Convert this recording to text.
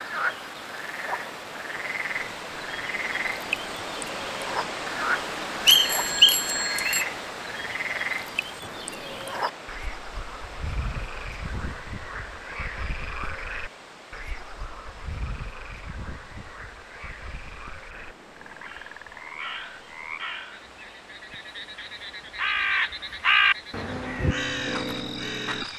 (no speech)